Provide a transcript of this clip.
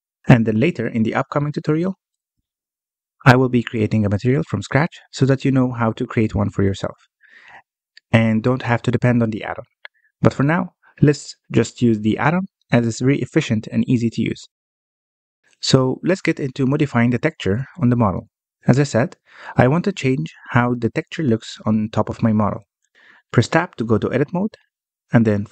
And then later in the upcoming tutorial, I will be creating a material from scratch so that you know how to create one for yourself and don't have to depend on the add-on. But for now, let's just use the add-on as it's very efficient and easy to use. So let's get into modifying the texture on the model. As I said, I want to change how the texture looks on top of my model. Press Tab to go to edit mode, and then